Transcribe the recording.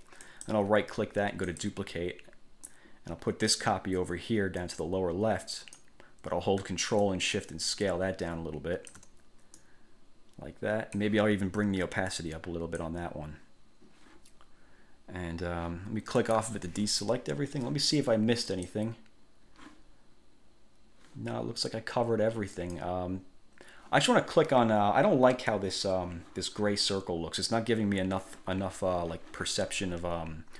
And I'll right click that and go to duplicate. And I'll put this copy over here down to the lower left, but I'll hold Control and Shift and scale that down a little bit. Like that. Maybe I'll even bring the opacity up a little bit on that one. And let me click off of it to deselect everything. Let me see if I missed anything. No, it looks like I covered everything. I just want to click on, I don't like how this this gray circle looks. It's not giving me enough like perception of